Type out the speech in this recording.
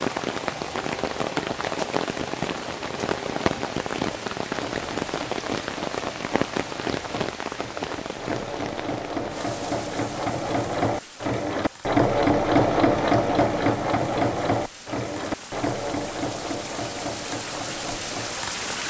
(no speech)